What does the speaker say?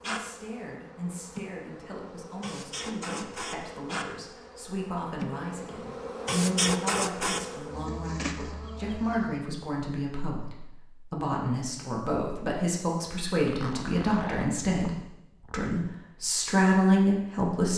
He stared and stared until it was almost too late to catch the letters, sweep off and rise again. And then he held up his for a long run. Jeff Margrave was born to be a poet, a botanist, or both, but his folks persuaded him to be a doctor instead. Straddling helpless